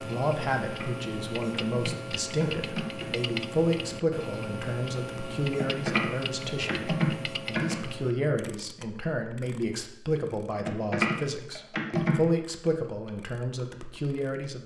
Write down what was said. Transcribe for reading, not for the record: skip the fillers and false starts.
Law of habit, which is one of the most distinctive, may be fully explicable in terms of the peculiarities of nervous tissue. These peculiarities, in turn, may be explicable by the laws of physics. Fully explicable in terms of the peculiarities of